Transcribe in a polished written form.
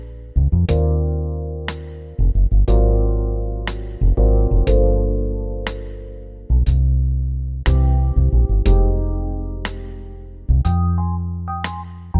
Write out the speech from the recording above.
(no speech)